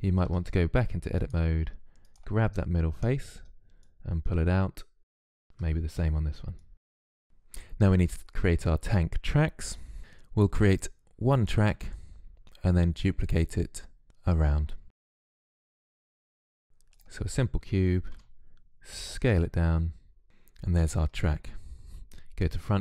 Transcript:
you might want to go back into edit mode, grab that middle face and pull it out. Maybe the same on this one. Now we need to create our tank tracks. We'll create one track and then duplicate it around. So a simple cube, scale it down, and there's our track. Go to front